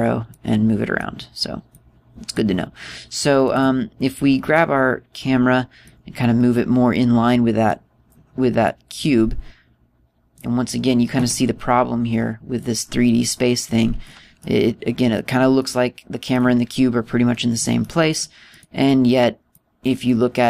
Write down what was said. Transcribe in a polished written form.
arrow and move it around. So it's good to know. So if we grab our camera and kind of move it more in line with that cube, and once again you kind of see the problem here with this 3D space thing. It kind of looks like the camera and the cube are pretty much in the same place, and yet if you look at